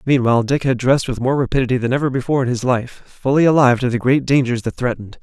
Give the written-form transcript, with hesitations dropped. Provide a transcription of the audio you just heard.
Meanwhile, Dick had dressed with more rapidity than ever before in his life, fully alive to the great dangers that threatened.